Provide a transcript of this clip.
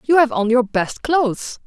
You have on your best clothes.